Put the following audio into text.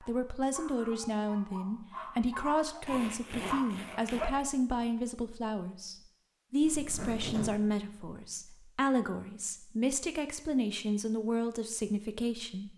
There were pleasant odors now and then, and he crossed currents of perfume as though passing by invisible flowers. These expressions are metaphors, allegories, mystic explanations in the world of signification.